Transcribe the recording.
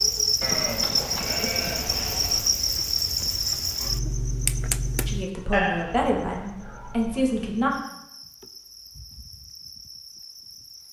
You have to pull me a better button, and Susan could not.